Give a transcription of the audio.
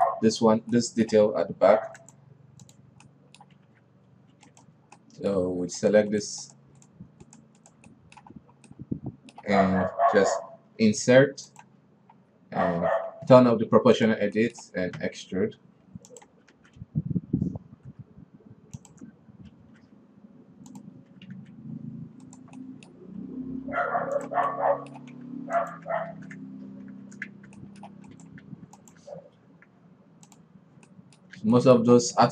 this detail at the back. So we select this and just insert and turn off the proportional edit and extrude. Most of those